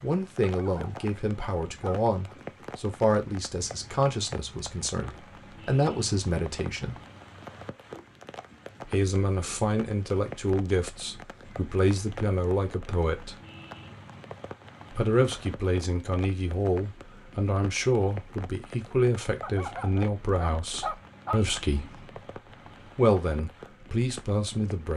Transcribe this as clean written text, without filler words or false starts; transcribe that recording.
One thing alone gave him power to go on, so far at least as his consciousness was concerned, and that was his meditation. He is a man of fine intellectual gifts, who plays the piano like a poet. Paderewski plays in Carnegie Hall, and I'm sure would be equally effective in the Opera House. Paderewski. Well then, please pass me the bread.